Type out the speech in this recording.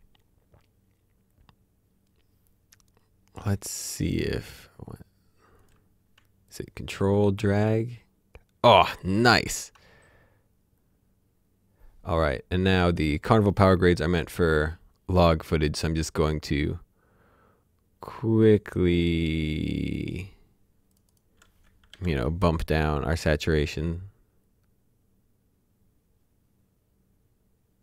Let's see if... Is it control drag? Oh, nice. All right, and now the Carnival power grades are meant for log footage, so I'm just going to quickly, you know, bump down our saturation.